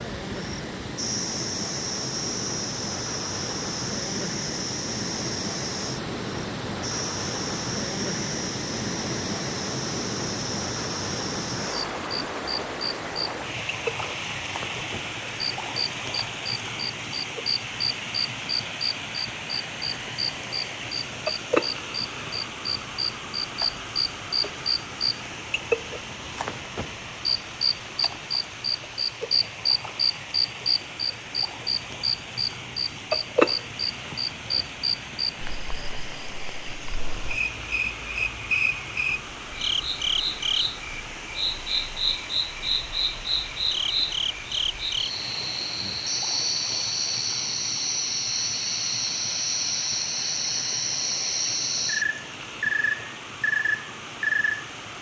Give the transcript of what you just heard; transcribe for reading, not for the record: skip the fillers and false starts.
(no speech)